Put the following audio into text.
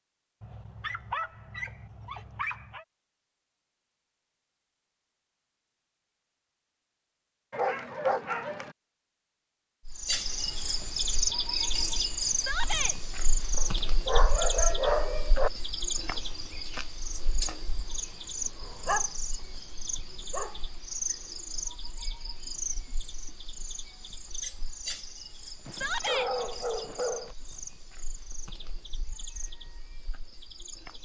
(no speech)